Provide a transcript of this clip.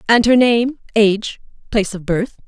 Enter name, age, place of birth,